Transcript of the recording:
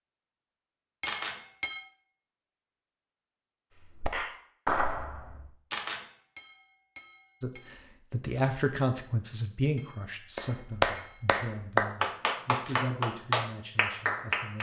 That the after consequences of being crushed, sucked up, and drawn down, lifted doubly to the imagination as the